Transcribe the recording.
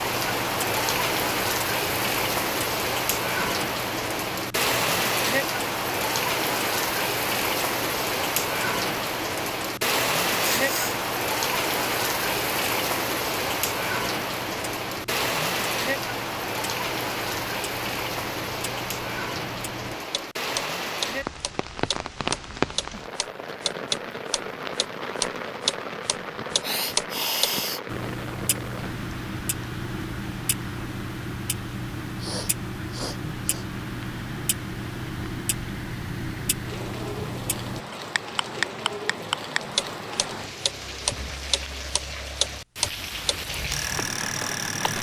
(no speech)